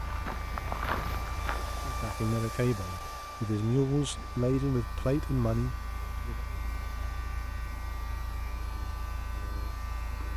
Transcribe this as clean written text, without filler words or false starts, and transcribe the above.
Back in Maracaibo, with his mules laden with plate and money,